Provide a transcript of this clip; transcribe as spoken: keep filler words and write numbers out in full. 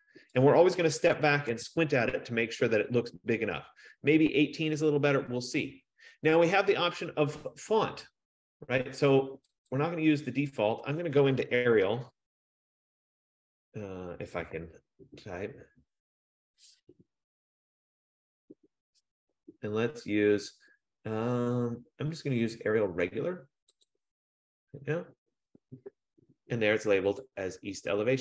And we're always going to step back and squint at it to make sure that it looks big enough. Maybe eighteen is a little better. We'll see. Now we have the option of font, right? So we're not going to use the default. I'm going to go into Arial, uh, if I can type. And let's use, um, I'm just going to use Arial Regular. Yeah. And there it's labeled as East Elevation.